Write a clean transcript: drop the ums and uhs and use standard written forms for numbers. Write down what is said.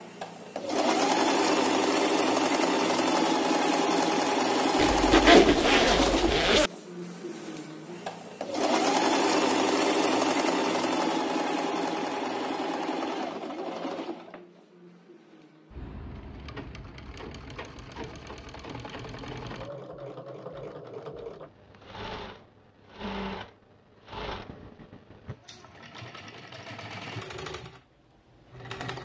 (no speech)